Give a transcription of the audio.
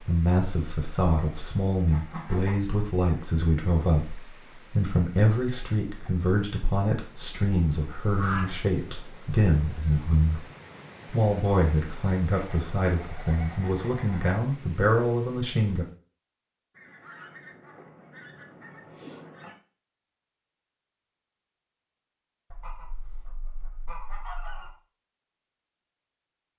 The massive facade of Smolny blazed with lights as we drove up, and from every street converged upon it streams of hurrying shapes, dim in the gloom. A small boy had climbed up the side of the thing and was looking down the barrel of a machine gun.